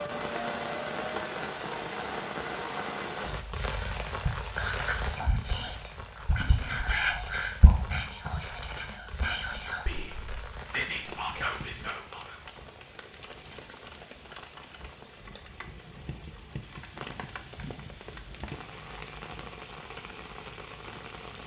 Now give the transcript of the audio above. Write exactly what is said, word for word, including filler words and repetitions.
(no speech)